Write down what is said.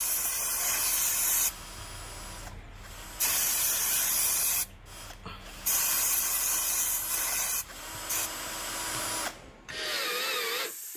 (no speech)